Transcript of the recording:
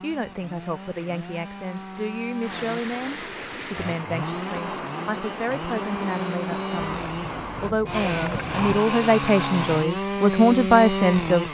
"You don't think I talk with a Yankee accent, do you, Miss Shirley-ma'am?" she demanded anxiously. Life was very pleasant in Avonlea that summer, although Anne, amid all her vacation joys, was haunted by a sense of